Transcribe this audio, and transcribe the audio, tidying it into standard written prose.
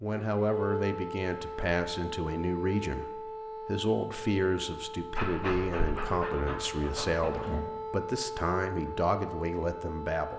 When, however, they began to pass into a new region, his old fears of stupidity and incompetence reassailed him, but this time he doggedly let them babble.